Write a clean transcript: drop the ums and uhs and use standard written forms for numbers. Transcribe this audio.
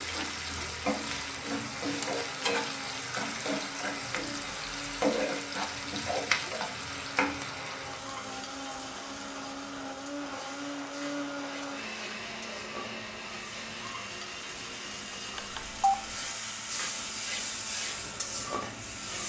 (no speech)